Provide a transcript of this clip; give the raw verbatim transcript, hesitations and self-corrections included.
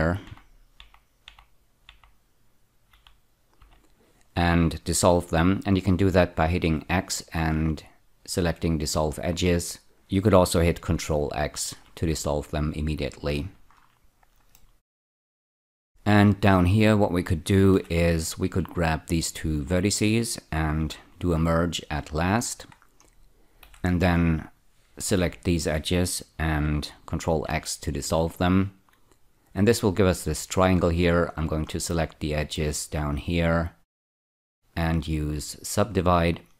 and dissolve them, and you can do that by hitting X and selecting dissolve edges. You could also hit Control X to dissolve them immediately. And down here what we could do is we could grab these two vertices and do a merge at last, and then select these edges and Control X to dissolve them. And this will give us this triangle here. I'm going to select the edges down here and use Subdivide